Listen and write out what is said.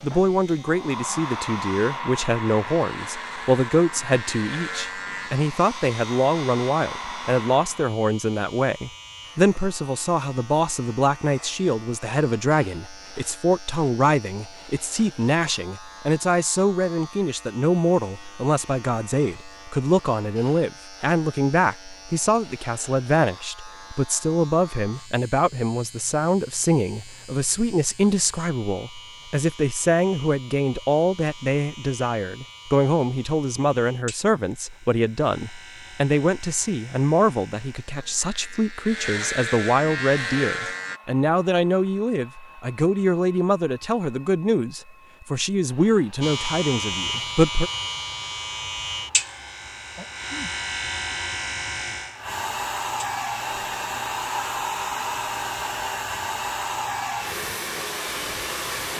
The boy wondered greatly to see the 2 deer, which had no horns, while the goats had 2 each, and he thought they had long run wild, and had lost their horns in that way. Then Percival saw how the boss of the Black Knight's shield was the head of a dragon, its forked tongue writhing, its teeth gnashing, and its eyes so red and fiendish that no mortal, unless by God's aid, could look on it and live. And looking back, he saw that the castle had vanished, but still above him and about him was the sound of singing, of a sweetness indescribable, as if they sang who had gained all that they desired. Going home, he told his mother and her servants what he had done, and they went to see and marveled that he could catch such fleet creatures as the wild red deer. And now that I know ye live, I go to your lady mother to tell her the good news, for she is weary to know tidings of you. But